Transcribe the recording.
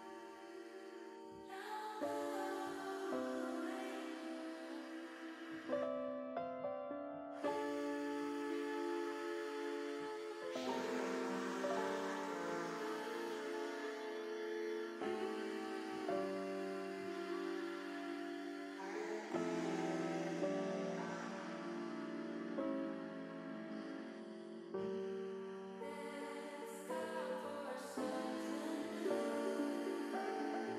(no speech)